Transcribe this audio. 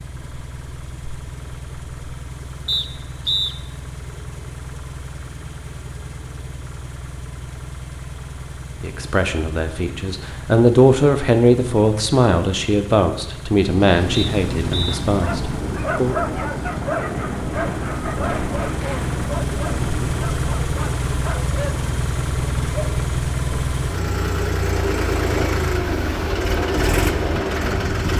The expression of their features, and the daughter of Henry IV smiled as she advanced to meet a man she hated and despised.